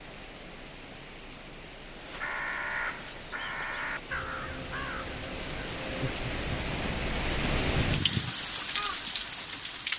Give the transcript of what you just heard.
(no speech)